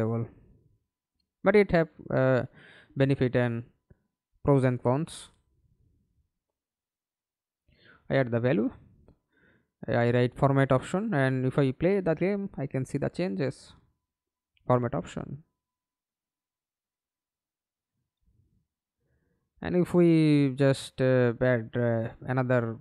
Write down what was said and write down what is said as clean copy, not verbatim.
level, but it have benefit and pros and cons. I add the value, I write format option, and if I play the game I can see the changes. Format option, and if we just add another